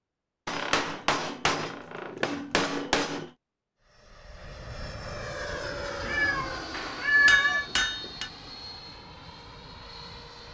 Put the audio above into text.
(no speech)